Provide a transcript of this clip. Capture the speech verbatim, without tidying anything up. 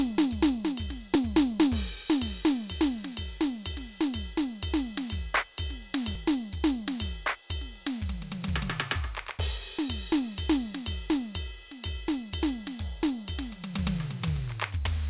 (no speech)